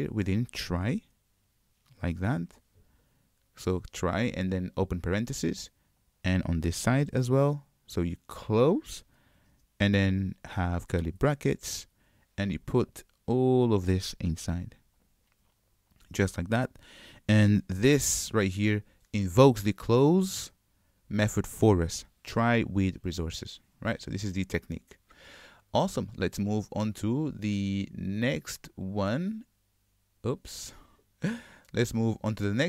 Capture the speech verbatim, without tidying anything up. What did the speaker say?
within try, like that. So try and then open parentheses, and on this side as well. So you close and then have curly brackets, and you put all of this inside, just like that. And this right here invokes the close method for us. Try with resources, right? So this is the technique. Awesome. Let's move on to the next one. Oops. Let's move on to the next